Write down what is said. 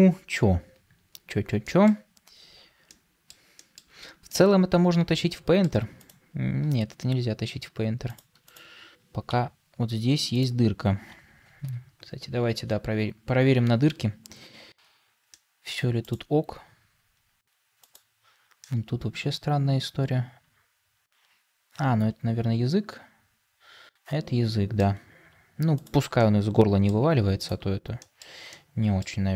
Чё? В целом это можно тащить в Painter. Нет, это нельзя тащить в Painter. Пока вот здесь есть дырка. Кстати, давайте, да, проверим на дырке. Все ли тут ок. Тут вообще странная история. Ну это, наверное, язык. Это язык, да. Ну, пускай он из горла не вываливается, а то это не очень, наверное.